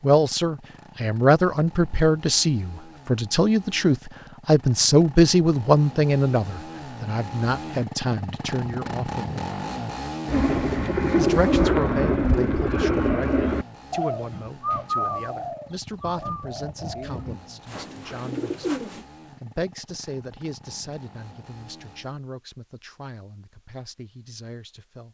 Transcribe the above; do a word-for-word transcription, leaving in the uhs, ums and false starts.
"Well, sir, I am rather unprepared to see you, for to tell you the truth, I've been so busy with one thing and another that I've not had time to turn your offer over." His directions were obeyed, and they pulled a short right, two in one boat, two in the other. Mister Boffin presents his compliments to Mister John Rokesmith, and begs to say that he has decided on giving Mister John Rokesmith a trial in the capacity he desires to fill.